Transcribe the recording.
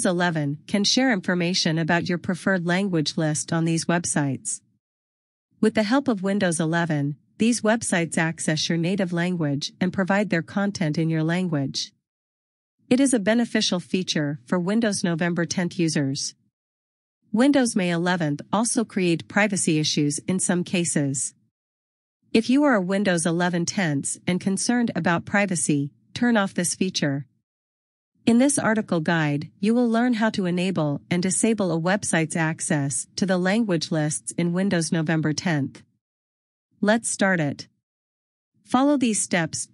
11 can share information about your preferred language list on these websites. With the help of Windows 11, these websites access your native language and provide their content in your language. It is a beneficial feature for Windows November 10 users. Windows May 11 also create privacy issues in some cases. If you are a Windows 11 tenant and concerned about privacy, turn off this feature. In this article guide, you will learn how to enable and disable a website's access to the language lists in Windows November 10. Let's start it. Follow these steps